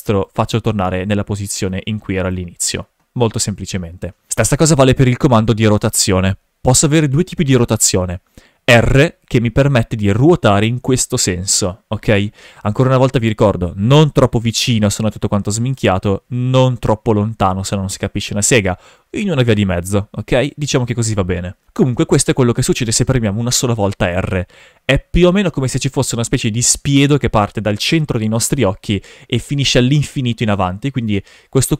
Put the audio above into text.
lo faccio tornare nella posizione in cui era all'inizio. Molto semplicemente. Stessa cosa vale per il comando di rotazione. Posso avere due tipi di rotazione. R, che mi permette di ruotare in questo senso, ok? Ancora una volta vi ricordo, non troppo vicino se non è tutto quanto sminchiato, non troppo lontano se non si capisce una sega, in una via di mezzo, ok? Diciamo che così va bene. Comunque questo è quello che succede se premiamo una sola volta R. È più o meno come se ci fosse una specie di spiedo che parte dal centro dei nostri occhi e finisce all'infinito in avanti, quindi questo